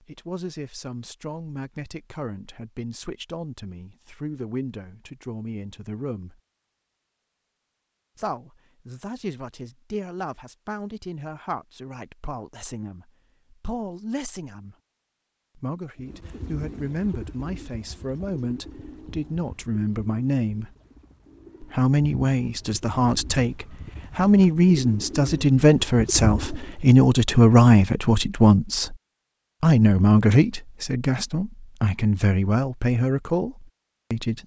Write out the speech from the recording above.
It was as if some strong magnetic current had been switched on to me through the window to draw me into the room. "So that is what his dear love has found it in her heart to write Paul Lessingham. Paul Lessingham!" Marguerite, who had remembered my face for a moment, did not remember my name. How many ways does the heart take? How many reasons does it invent for itself in order to arrive at what it wants? "I know Marguerite," said Gaston. "I can very well pay her a call."